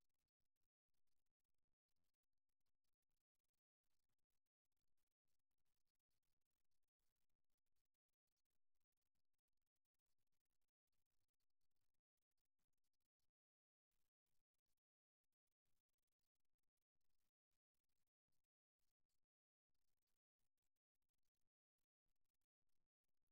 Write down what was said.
(no speech)